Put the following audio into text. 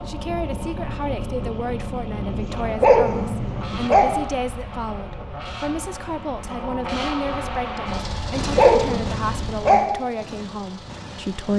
She carried a secret heartache through the worried fortnight of Victoria's illness and the busy days that followed. For Mrs. Carr-Boldt had one of many nervous breakdowns and took her turn at the hospital when Victoria came home.